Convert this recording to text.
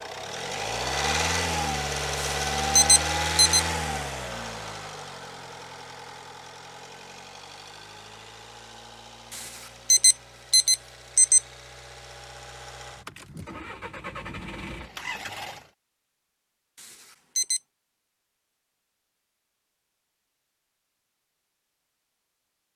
(no speech)